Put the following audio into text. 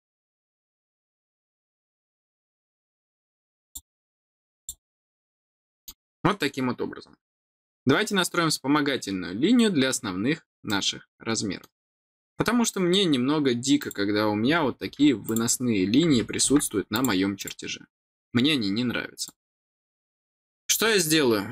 Вот таким вот образом. Давайте настроим вспомогательную линию для основных наших размеров. Потому что мне немного дико, когда у меня вот такие выносные линии присутствуют на моем чертеже. Мне они не нравятся. Что я сделаю?